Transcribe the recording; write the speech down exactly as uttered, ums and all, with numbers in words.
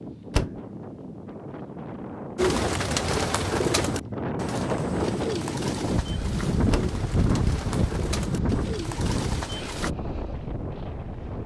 (no speech)